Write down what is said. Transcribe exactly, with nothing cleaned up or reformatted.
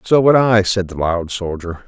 "So would I," said the loud soldier.